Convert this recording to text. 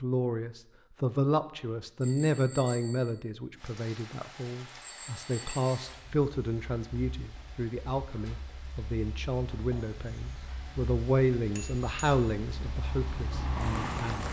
glorious, the voluptuous, the never-dying melodies which pervaded that hall, as they passed, filtered and transmuted through the alchemy of the enchanted window panes, were the wailings and the howlings of the hopeless and the damned.